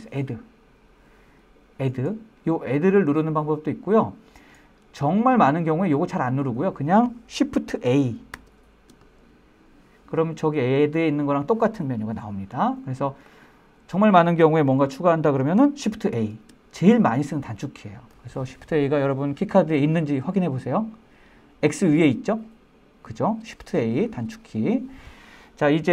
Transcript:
add. 요 add를 누르는 방법도 있고요. 정말 많은 경우에 요거 잘 안 누르고요. 그냥 Shift A. 그러면 저기 add에 있는 거랑 똑같은 메뉴가 나옵니다. 그래서 정말 많은 경우에 뭔가 추가한다 그러면은 Shift A. 제일 많이 쓰는 단축키예요. 그래서 Shift A가 여러분 키카드에 있는지 확인해 보세요. X 위에 있죠? 그죠? Shift A 단축키. 자, 이제